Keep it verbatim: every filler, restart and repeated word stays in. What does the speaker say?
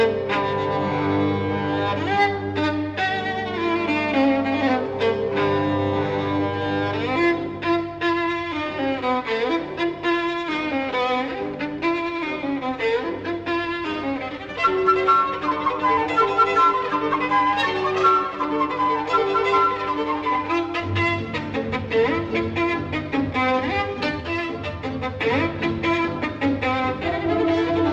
(no speech)